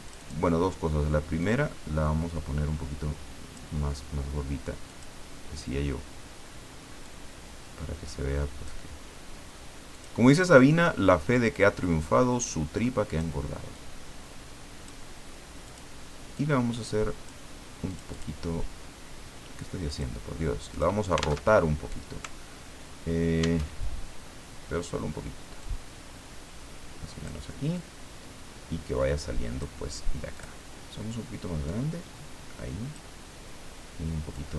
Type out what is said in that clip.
Bueno, dos cosas. La primera la vamos a poner un poquito más gordita, decía yo, para que se vea, pues, que, como dice Sabina, la fe de que ha triunfado, su tripa que ha engordado. Y la vamos a hacer un poquito. ¿Qué estoy haciendo? Por Dios. La vamos a rotar un poquito, pero solo un poquito, más o menos aquí, y que vaya saliendo pues de acá. Somos un poquito más grande ahí y un poquito